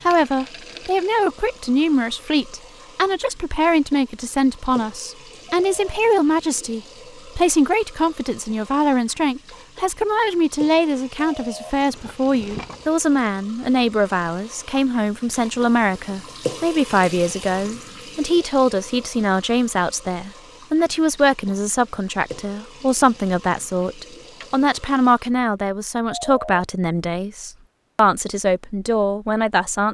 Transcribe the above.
However, they have now equipped a numerous fleet, and are just preparing to make a descent upon us. And His Imperial Majesty, placing great confidence in your valour and strength, has commanded me to lay this account of his affairs before you. There was a man, a neighbour of ours, came home from Central America, maybe 5 years ago, and he told us he'd seen our James out there, and that he was working as a subcontractor, or something of that sort, on that Panama Canal there was so much talk about in them days. I answered his open door when I thus answered